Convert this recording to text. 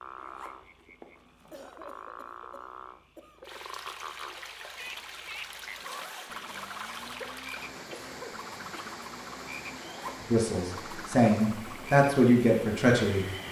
Whistles, saying, "That's what you get for treachery."